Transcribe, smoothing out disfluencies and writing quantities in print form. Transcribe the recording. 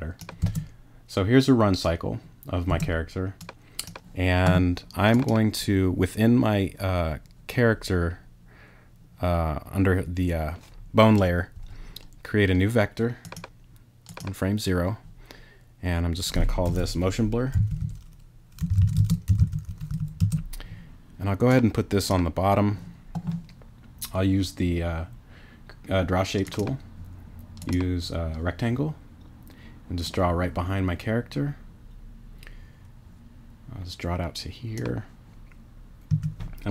So here's a run cycle of my character, and I'm going to, within my character, under the bone layer, create a new vector on frame 0, and I'm just going to call this motion blur. And I'll go ahead and put this on the bottom. I'll use the draw shape tool, use a rectangle, and just draw right behind my character. I'll just draw it out to here.